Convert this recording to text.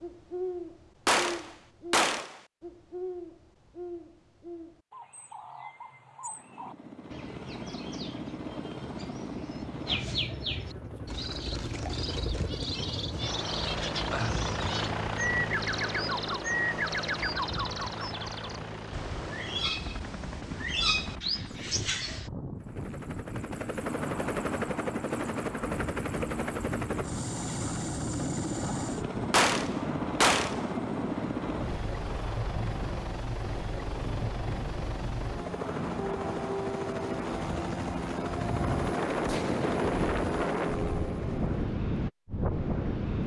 (no speech)